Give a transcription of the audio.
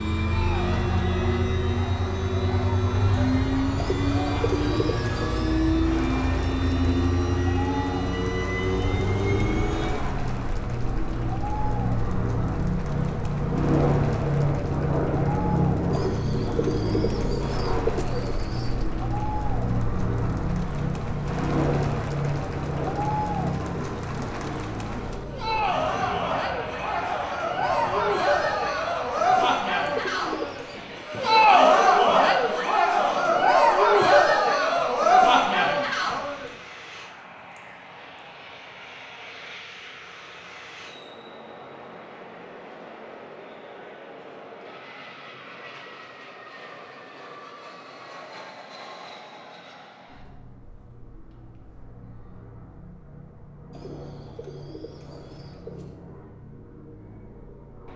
(no speech)